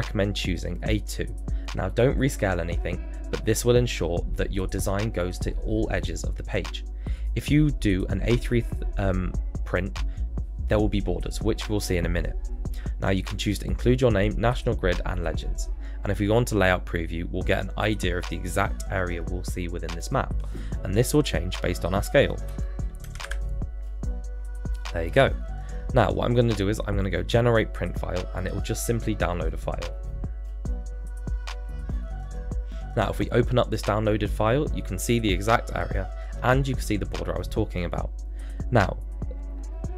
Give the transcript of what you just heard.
recommend choosing A2. Now don't rescale anything, but this will ensure that your design goes to all edges of the page. If you do an A3 print, there will be borders, which we'll see in a minute. Now you can choose to include your name, national grid and legends. And if we go on to layout preview, we'll get an idea of the exact area we'll see within this map. And this will change based on our scale. There you go. Now what I'm going to do is I'm going to go generate print file, and it will just simply download a file. Now if we open up this downloaded file, you can see the exact area and you can see the border I was talking about. Now